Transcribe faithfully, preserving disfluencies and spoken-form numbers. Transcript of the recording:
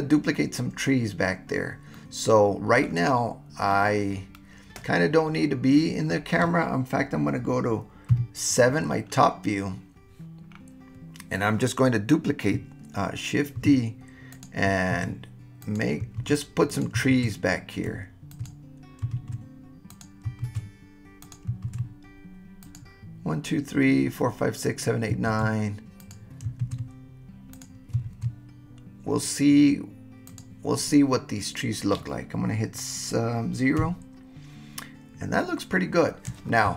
duplicate some trees back there. So right now I kind of don't need to be in the camera. In fact, I'm going to go to seven, my top view, and I'm just going to duplicate uh, Shift D and make just put some trees back here. One, two, three, four, five, six, seven, eight, nine. We'll see. We'll see what these trees look like. I'm gonna hit um, zero, and that looks pretty good. Now,